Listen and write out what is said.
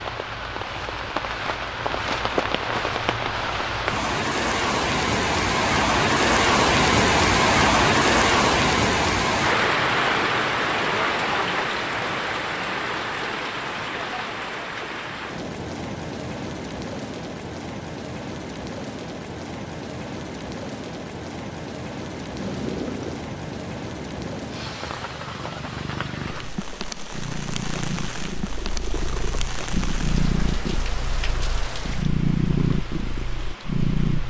(no speech)